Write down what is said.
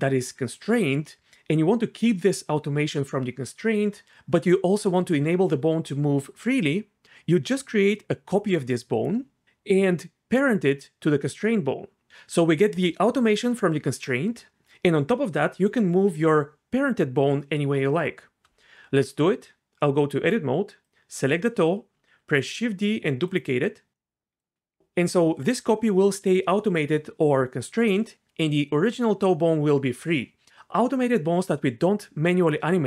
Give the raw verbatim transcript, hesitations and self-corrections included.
that is constrained, and you want to keep this automation from the constraint, but you also want to enable the bone to move freely, you just create a copy of this bone and parent it to the constraint bone. So we get the automation from the constraint, and on top of that, you can move your parented bone any way you like. Let's do it. I'll go to edit mode, select the toe, press Shift D and duplicate it. And so this copy will stay automated or constrained, and the original toe bone will be free. Automated bones that we don't manually animate